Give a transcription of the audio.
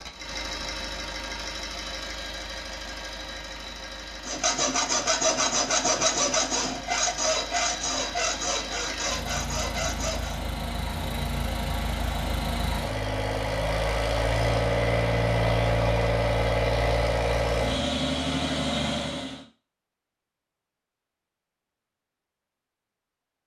(no speech)